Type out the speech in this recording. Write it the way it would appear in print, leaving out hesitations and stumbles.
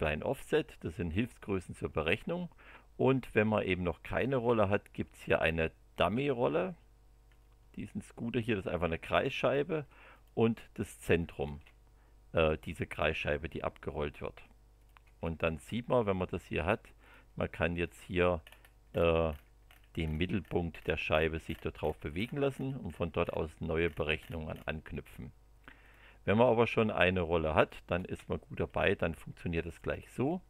Spline Offset, das sind Hilfsgrößen zur Berechnung. Und wenn man eben noch keine Rolle hat, gibt es hier eine Dummy-Rolle. Diesen Scooter hier, das ist einfach eine Kreisscheibe und das Zentrum, diese Kreisscheibe, die abgerollt wird. Und dann sieht man, wenn man das hier hat, man kann jetzt hier den Mittelpunkt der Scheibe sich dort drauf bewegen lassen und von dort aus neue Berechnungen anknüpfen. Wenn man aber schon eine Rolle hat, dann ist man gut dabei, dann funktioniert es gleich so.